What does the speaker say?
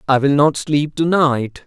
I will not sleep tonight.